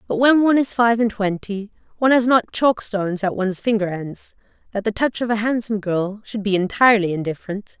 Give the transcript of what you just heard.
But when one is 5 and 20, one has not chalk stones at one's finger ends, that the touch of a handsome girl should be entirely indifferent.